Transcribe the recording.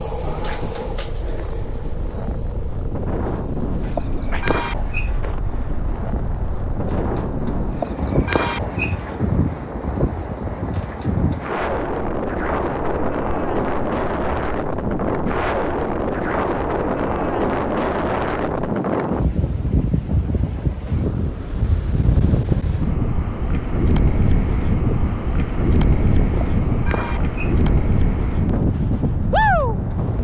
(no speech)